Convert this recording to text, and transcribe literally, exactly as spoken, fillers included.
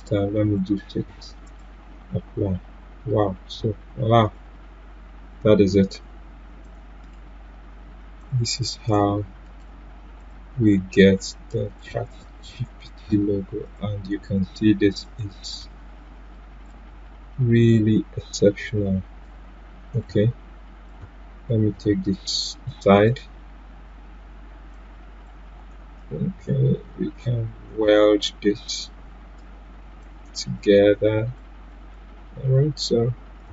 time. Let me gift it. Apply. Wow. So voila, that is it. This is how we get the ChatGPT logo, and you can see this is really exceptional. Okay, let me take this aside. Okay, we can weld this together. Alright, so